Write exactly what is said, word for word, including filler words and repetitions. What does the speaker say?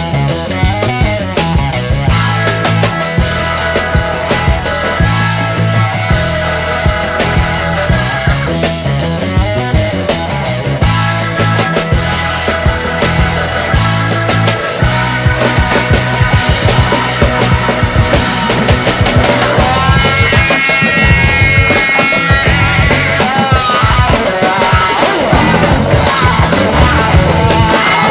Wow.